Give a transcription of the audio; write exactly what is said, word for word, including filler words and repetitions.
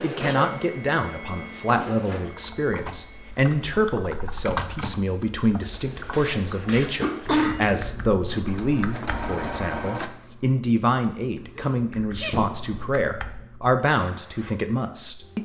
It cannot get down upon the flat level of experience and interpolate itself piecemeal between distinct portions of nature, as those who believe, for example, in divine aid coming in response to prayer, are bound to think it must.